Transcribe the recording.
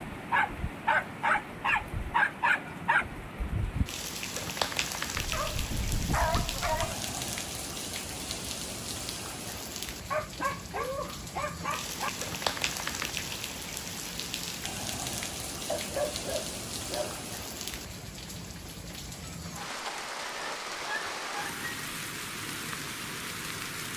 (no speech)